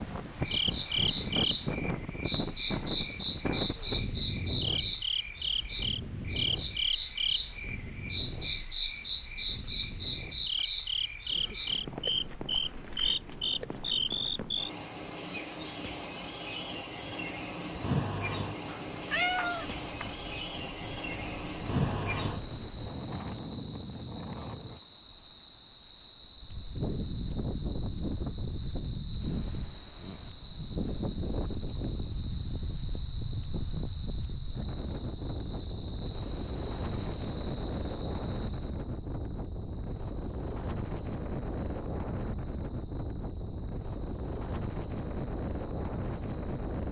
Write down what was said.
(no speech)